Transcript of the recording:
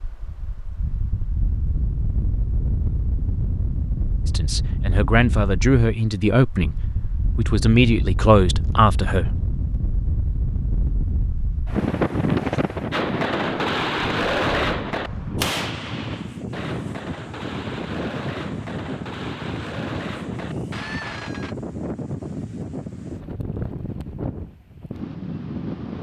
And her grandfather drew her into the opening, which was immediately closed after her.